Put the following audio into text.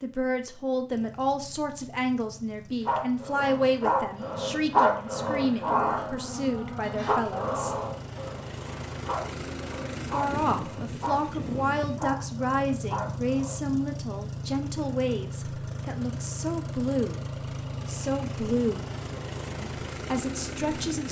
The birds hold them at all sorts of angles in their beak, and fly away with them, shrieking and screaming, pursued by their fellows. Far off, a flock of wild ducks rising raise some little, gentle waves that look so blue, as it stretches its